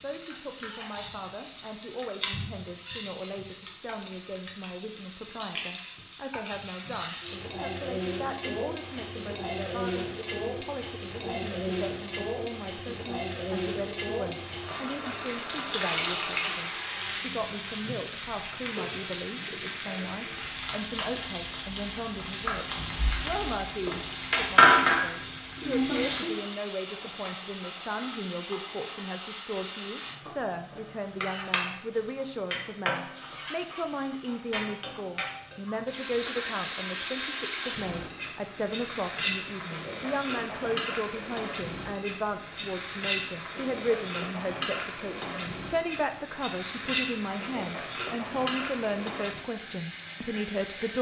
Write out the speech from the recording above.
Those who took me from my father, and who always intended sooner or later to sell me again to my original proprietor, as they have now done, calculated that in order to make the most of their bargains, quality is the possession of all my personal and theoretical wealth, and even to increase the value if possible. He got me some milk, half cream I do believe, it was so nice, and some oat cake, and went on with his work. Well, Marquis, said my master, you appear to be in no way disappointed in the son whom your good fortune has restored to you. Sir, returned the young man, with a reassurance of manner, make your mind easy on this score. Remember to go to the Count on the 26th of May at 7 o'clock in the evening. The young man closed the door behind him and advanced towards the Major, who had risen when he heard steps approaching him. Turning back the cover, she put it in my hand and told me to learn the first question, accompanied her to the door.